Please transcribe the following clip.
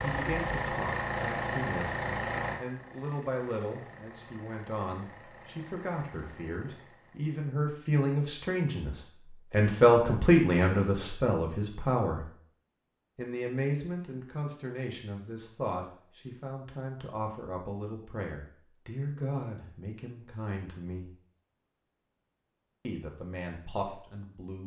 began to talk back to her, and little by little, as he went on, she forgot her fears, even her feeling of strangeness, and fell completely under the spell of his power. In the amazement and consternation of this thought she found time to offer up a little prayer. "Dear God, make him kind to me." That the man puffed and blew